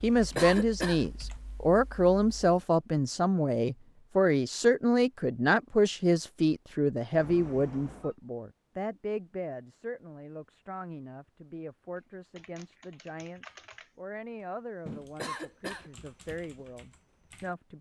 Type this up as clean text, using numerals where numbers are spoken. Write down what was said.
He must bend his knees or curl himself up in some way, for he certainly could not push his feet through the heavy wooden footboard. That big bed certainly looked strong enough to be a fortress against the giants or any other of the wonderful creatures of fairy world. Enough to